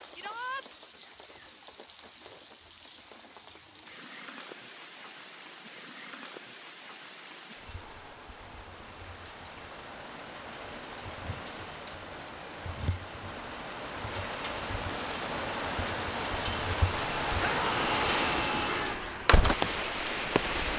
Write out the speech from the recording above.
Get up!